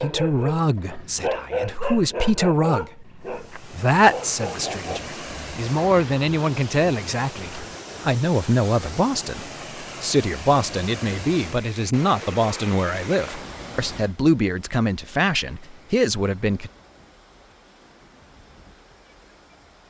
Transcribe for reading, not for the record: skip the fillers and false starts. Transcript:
"Peter Rugg," said I, "and who is Peter Rugg?" "That," said the stranger, "is more than anyone can tell exactly. I know of no other Boston. City of Boston it may be, but it is not the Boston where I live." Had Bluebeards come into fashion, his would have been